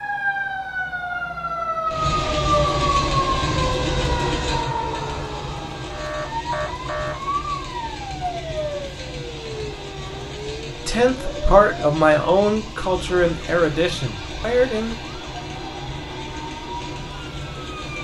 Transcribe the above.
Tenth part of my own culture and erudition.